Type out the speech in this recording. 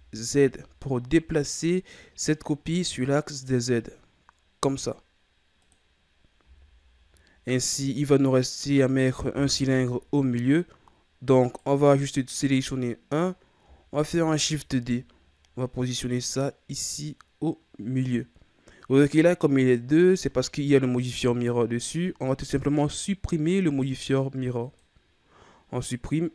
Z pour déplacer cette copie sur l'axe des Z. Comme ça. Ainsi, il va nous rester à mettre un cylindre au milieu. Donc, on va juste sélectionner un. On va faire un Shift D. On va positionner ça ici au milieu. Ok, là, comme il est 2, c'est parce qu'il y a le modifier mirror dessus. On va tout simplement supprimer le modifier mirror. On supprime